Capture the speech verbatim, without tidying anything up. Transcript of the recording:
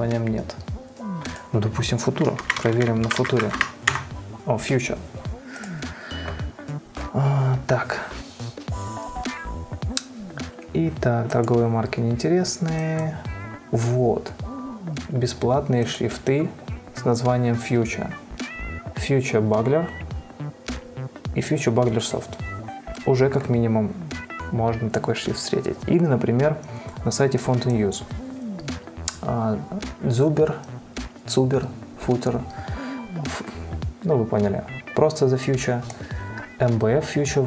по ним нет. Ну, допустим, Futura. Проверим на Futura. О, Future. А, так. Итак, торговые марки неинтересные. Вот. Бесплатные шрифты с названием Future. Future Bagler и Future Bagler Soft. Уже как минимум можно такой шрифт встретить. Или, например, на сайте Fountain News. Zuber, Zuber, Future. Ну, вы поняли. Просто The Future. эм бэ эф Future